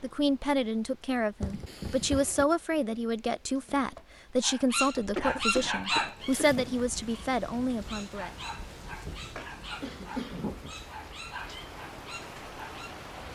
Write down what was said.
The queen petted and took care of him, but she was so afraid that he would get too fat that she consulted the court physician, who said that he was to be fed only upon bread.